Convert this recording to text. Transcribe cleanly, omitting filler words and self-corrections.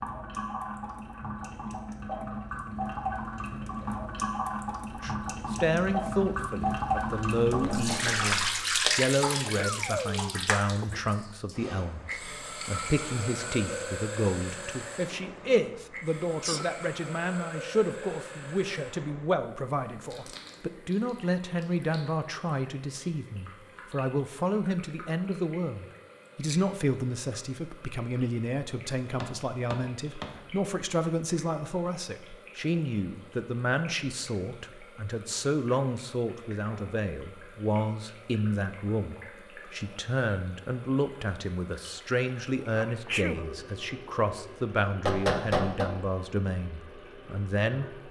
Staring thoughtfully at the low evening light, yellow and red behind the brown trunks of the elms, and picking his teeth with a gold tooth. If she is the daughter of that wretched man, I should of course wish her to be well provided for. But do not let Henry Dunbar try to deceive me, for I will follow him to the end of the world. He does not feel the necessity for becoming a millionaire to obtain comforts like the Alimentive, nor for extravagances like the thoracic. She knew that the man she sought, and had so long sought without avail, was in that room. She turned and looked at him with a strangely earnest gaze as she crossed the boundary of Henry Dunbar's domain, and then,